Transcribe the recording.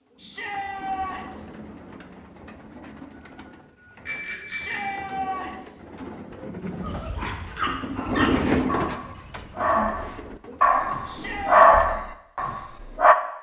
Shit! Shit! Shit!